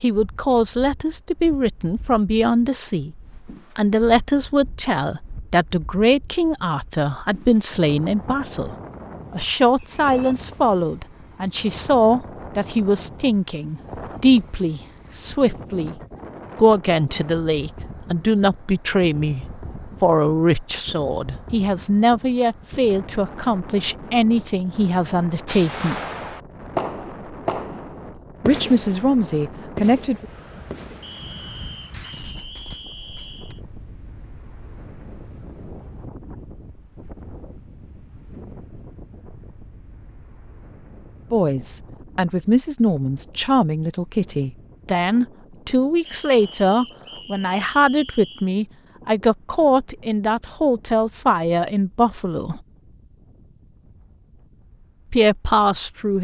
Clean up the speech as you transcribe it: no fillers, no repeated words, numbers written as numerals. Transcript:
he would cause letters to be written from beyond the sea, and the letters would tell that the great King Arthur had been slain in battle. A short silence followed, and she saw that he was thinking deeply, swiftly. "Go again to the lake, and do not betray me for a rich sword." He has never yet failed to accomplish anything he has undertaken. Rich Mrs. Romsey connected. Boys, and with Mrs. Norman's charming little Kitty. Then, 2 weeks later, when I had it with me, I got caught in that hotel fire in Buffalo. Pierre passed through